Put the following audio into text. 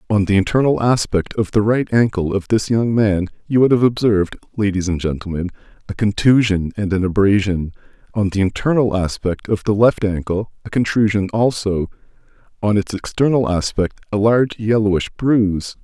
On the internal aspect of the right ankle of this young man, you would have observed, ladies and gentlemen, a contusion and an abrasion. On the internal aspect of the left ankle, a contusion also. On its external aspect, a large yellowish bruise.